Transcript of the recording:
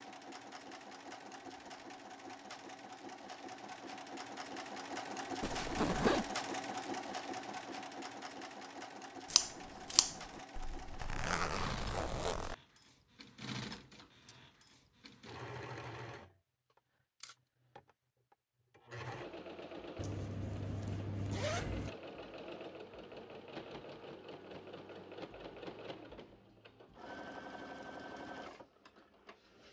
(no speech)